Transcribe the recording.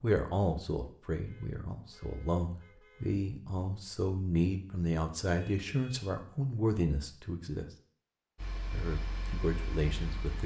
We are all so afraid. We are all so alone. We also need from the outside the assurance of our own worthiness to exist. There are encouraged relations with the